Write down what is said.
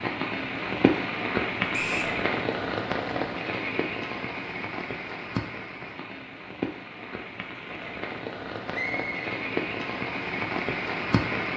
(no speech)